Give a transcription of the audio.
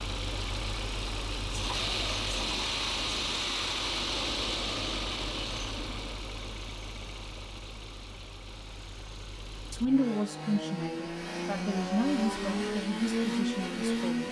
This window was functional, but there is no use for it in this position of the scroll.